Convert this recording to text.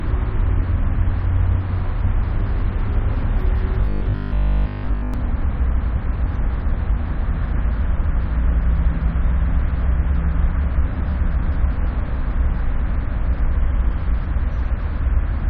(no speech)